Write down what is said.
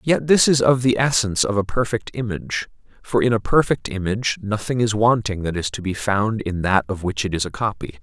Yet this is of the essence of a perfect image, for in a perfect image nothing is wanting that is to be found in that of which it is a copy.